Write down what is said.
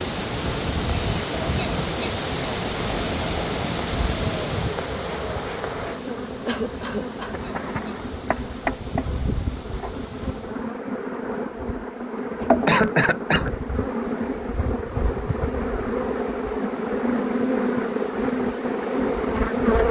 (no speech)